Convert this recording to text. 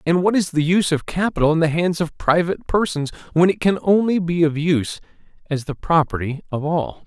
And what is the use of capital in the hands of private persons when it can only be of use as the property of all?